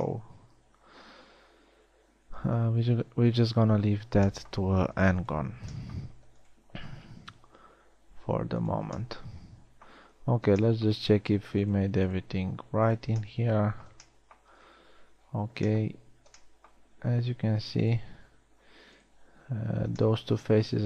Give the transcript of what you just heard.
we're just gonna leave that to an n-gon for the moment. Okay, let's just check if we made everything right in here. Okay, as you can see, those two faces